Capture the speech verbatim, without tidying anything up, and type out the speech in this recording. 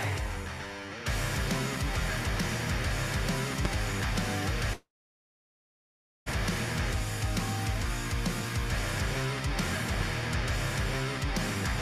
(no speech)